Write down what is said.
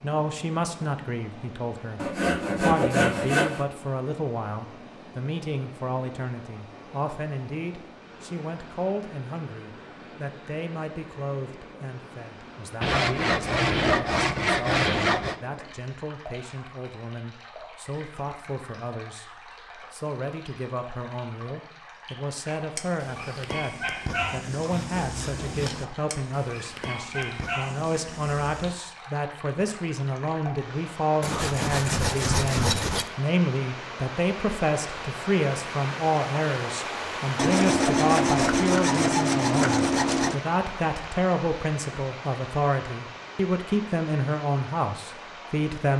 No, she must not grieve, he told her. The party might be but for a little while, the meeting for all eternity. Often, indeed, she went cold and hungry, that they might be clothed and fed. Was that indeed that gentle, patient old woman, so thoughtful for others, so ready to give up her own will? It was said of her after her death that no one had such a gift of helping others as she. Thou knowest, Honoratus, that for this reason alone did we fall into the hands of these men, namely, that they professed to free us from all errors, and bring us to God by pure reason alone, without that terrible principle of authority. She would keep them in her own house, feed them